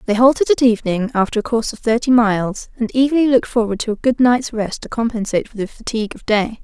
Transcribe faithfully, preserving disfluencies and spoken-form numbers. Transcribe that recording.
They halted at evening after a course of thirty miles, and eagerly looked forward to a good night's rest to compensate for the fatigue of day.